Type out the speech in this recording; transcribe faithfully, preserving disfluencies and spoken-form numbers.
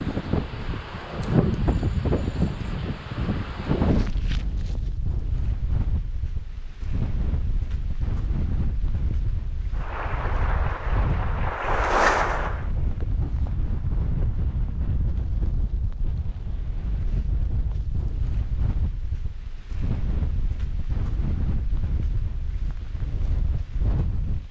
(no speech)